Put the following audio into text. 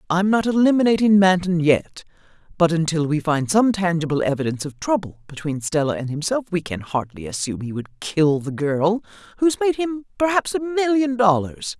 I'm not eliminating Manton yet, but until we find some tangible evidence of trouble between Stella and himself, we can hardly assume he would kill the girl who's made him perhaps $1 million.